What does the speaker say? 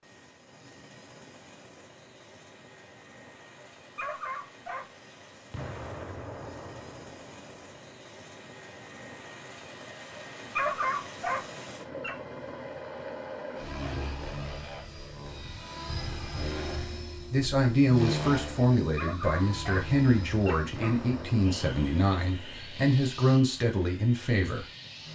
This idea was first formulated by Mr. Henry George in 1879 and has grown steadily in favor.